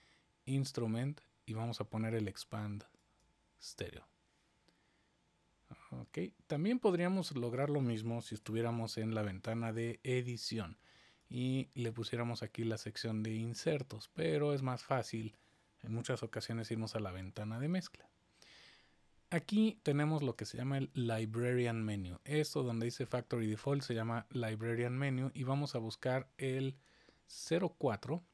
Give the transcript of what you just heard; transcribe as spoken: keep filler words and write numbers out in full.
instrument y vamos a poner el expand stereo. Ok, también podríamos lograr lo mismo si estuviéramos en la ventana de edición y le pusiéramos aquí la sección de insertos, pero es más fácil en muchas ocasiones irnos a la ventana de mezcla. Aquí tenemos lo que se llama el Librarian Menu. Esto donde dice Factory Default se llama Librarian Menu y vamos a buscar el cero cuatro